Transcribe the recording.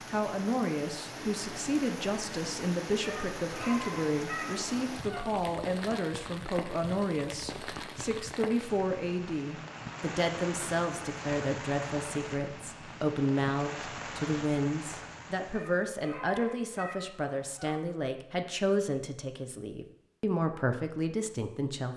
how Honorius, who succeeded Justus in the bishopric of Canterbury, received the call and letters from Pope Honorius, 634 AD. The dead themselves declare their dreadful secrets, open-mouthed to the winds. That perverse and utterly selfish brother Stanley Lake had chosen to take his leave, more perfectly distinct than Chelsea.